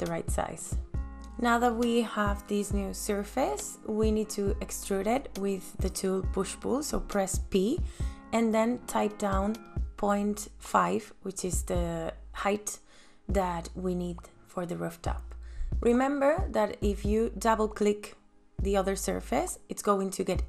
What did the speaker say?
the right size. Now that we have this new surface, we need to extrude it with the tool push-pull, so press P and then type down 0.5, which is the height that we need for the rooftop. Remember that if you double click the other surface, it's going to get